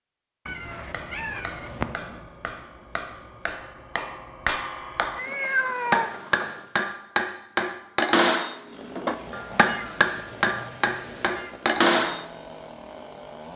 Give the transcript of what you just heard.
(no speech)